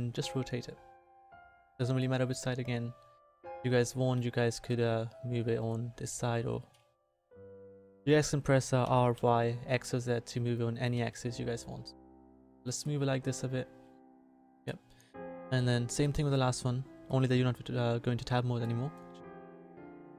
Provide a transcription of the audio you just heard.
and just rotate it. Doesn't really matter which side. Again, you guys want, you guys could move it on this side, or you guys can press R, Y, X or Z to move it on any axis you guys want. Let's move it like this a bit. Yep. And then same thing with the last one, only that you're not going to tab mode anymore.